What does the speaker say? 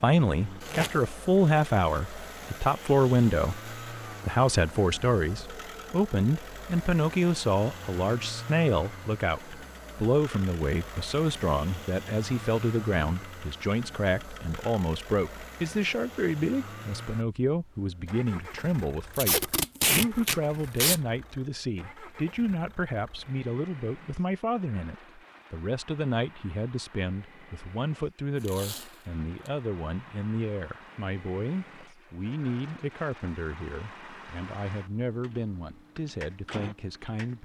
Finally, after a full half hour, the top floor window, the house had 4 stories, opened and Pinocchio saw a large snail look out. The blow from the wave was so strong that as he fell to the ground, his joints cracked and almost broke. "Is this shark very big?" asked Pinocchio, who was beginning to tremble with fright. "You who travel day and night through the sea, did you not perhaps meet a little boat with my father in it?" The rest of the night he had to spend with one foot through the door and the other one in the air. "My boy, we need a carpenter here, and I have never been one." His head to thank his kind